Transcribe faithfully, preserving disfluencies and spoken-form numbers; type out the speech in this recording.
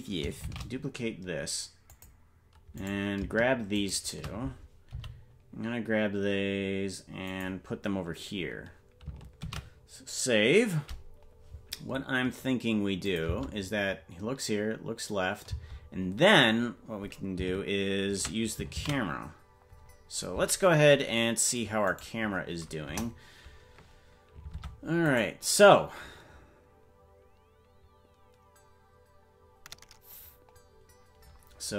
Thief, duplicate this, and grab these two. I'm gonna grab these and put them over here. So save. What I'm thinking we do is that he looks here, looks left, and then what we can do is use the camera. So let's go ahead and see how our camera is doing. All right, so